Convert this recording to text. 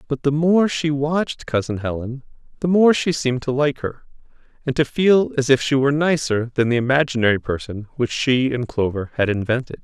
But the more she watched Cousin Helen, the more she seemed to like her, and to feel as if she were nicer than the imaginary person which she and Clover had invented.